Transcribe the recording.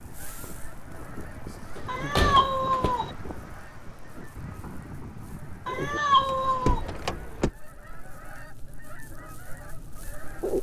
(no speech)